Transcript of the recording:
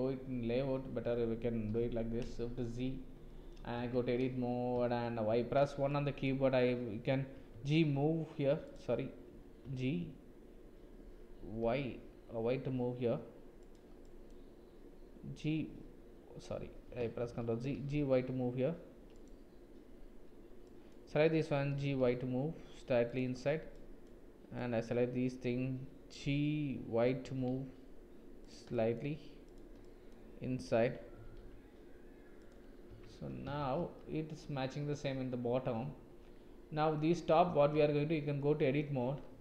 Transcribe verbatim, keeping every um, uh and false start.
do it in layout, better we can do it like this. Shift Z and I go to edit mode, and now I press one on the keyboard. I can G move here, sorry, G Y uh, Y to move here, G sorry I press Control Z, G Y to move here. Select this one, G Y to move slightly inside, and I select this thing, G Y to move slightly inside. So now it is matching the same in the bottom. Now this top, what we are going to, you can go to edit mode,